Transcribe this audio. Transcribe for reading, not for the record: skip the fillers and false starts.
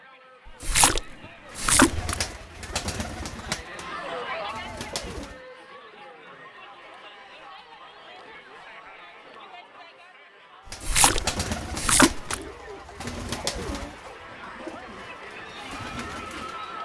(no speech)